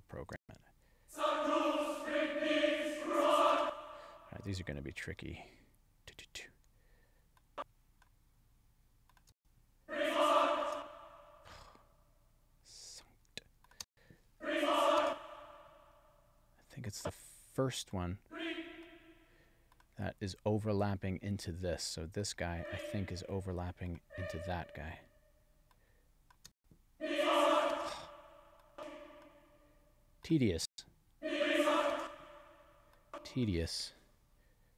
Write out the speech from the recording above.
program it. All right, these are going to be tricky. I think it's the first one that is overlapping into this. So this guy, I think, is overlapping into that guy. Tedious. Tedious.